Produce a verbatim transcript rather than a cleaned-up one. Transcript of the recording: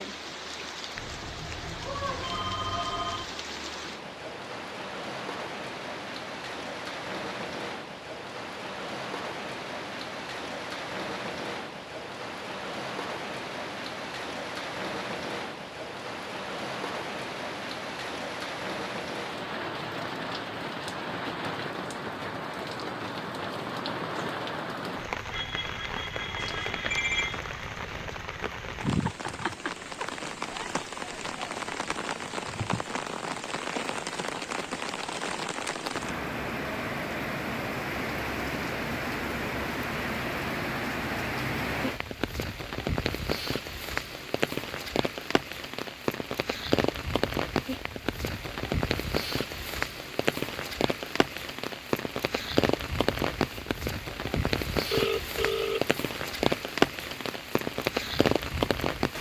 (no speech)